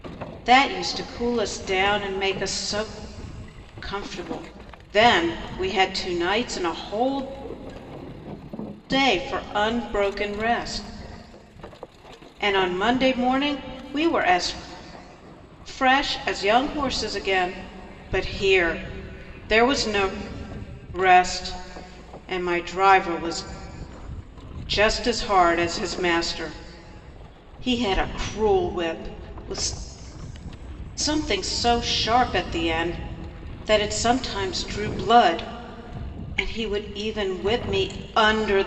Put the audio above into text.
That used to cool us down and make us so comfortable. Then we had 2 nights and a whole day for unbroken rest. And on Monday morning, we were as fresh as young horses again. But here, there was no rest, and my driver was just as hard as his master. He had a cruel whip with something so sharp at the end that it sometimes drew blood, and he would even whip me under